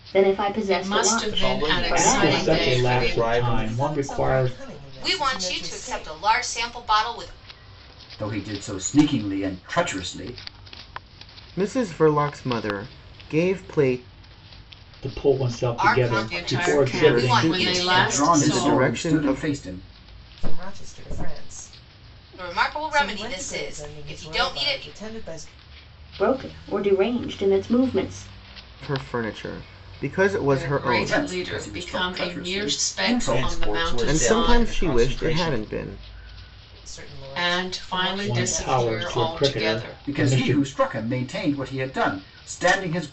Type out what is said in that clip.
Then if I possess the must have been an exciting day for you. One requires... We want you to accept a large sample bottle with... Though he did so sneakingly and treacherously. Mrs. Verloc's mother gave plate to pull oneself together before exhibiting when they last in the direction of faced him. From Rochester to France. A remarkable remedy this is. If you don't need it, broken or deranged in its movements. Her furniture, because it was her own. Great leader become a mere speck on the mountain. And sometimes she wished it hadn't been. And finally disappear altogether. Because he who struck him maintained what he had done, standing his